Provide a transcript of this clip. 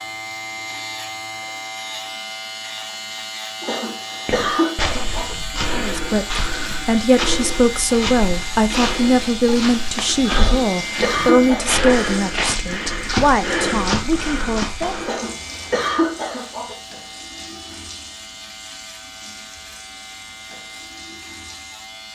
And yet she spoke so well, I thought he never really meant to shoot at all, but only to scare the magistrate. Why, Tom, we can pull a thing.